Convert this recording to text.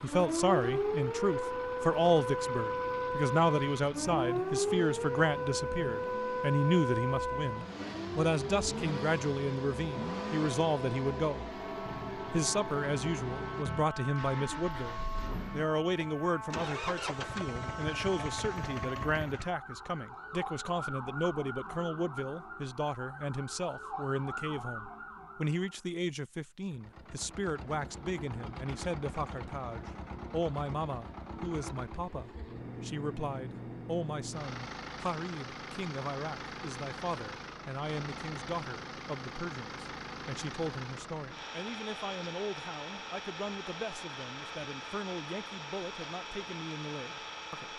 He felt sorry, in truth, for all Vicksburg, because now that he was outside, his fears for Grant disappeared, and he knew that he must win. But as dusk came gradually in the ravine, he resolved that he would go. His supper, as usual, was brought to him by Miss Woodville. They are awaiting a word from other parts of the field, and it shows with certainty that a grand attack is coming. Dick was confident that nobody but Colonel Woodville, his daughter, and himself were in the cave home. When he reached the age of 15, his spirit waxed big in him, and he said to Fakhr-Taj, "Oh, my mama, who is my papa?" She replied, "Oh, my son, Farid, king of Iraq, is thy father, and I am the king's daughter of the Persians." And she told him her story. "And even if I am an old hound, I could run with the best of them if that infernal Yankee bullet had not taken me in the leg."